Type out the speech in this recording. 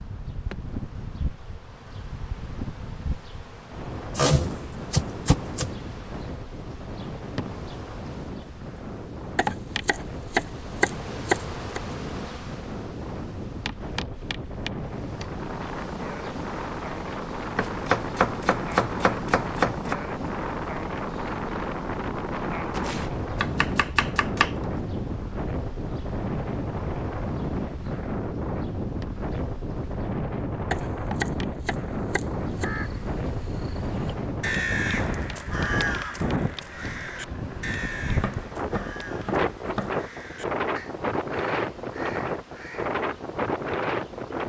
(no speech)